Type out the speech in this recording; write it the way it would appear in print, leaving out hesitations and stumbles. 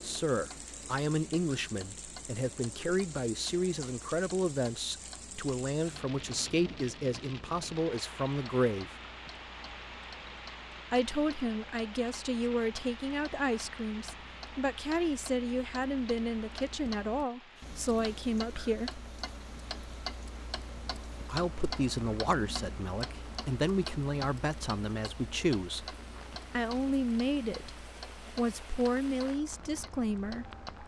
Sir, I am an Englishman, and have been carried by a series of incredible events to a land from which escape is as impossible as from the grave. I told him I guessed you were taking out ice creams, but Caddy said you hadn't been in the kitchen at all, so I came up here. I'll put these in the water, said Melek, and then we can lay our bets on them as we choose. I only made it, was poor Millie's disclaimer.